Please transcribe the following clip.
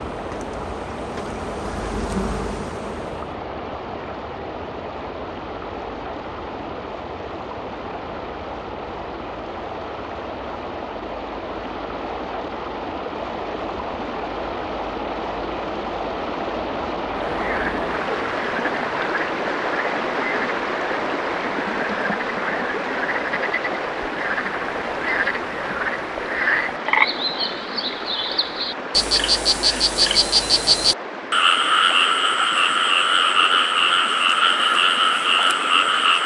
(no speech)